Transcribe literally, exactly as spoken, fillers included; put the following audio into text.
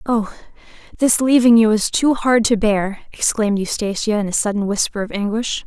"Oh, this leaving you is too hard to bear," exclaimed Eustacia in a sudden whisper of anguish.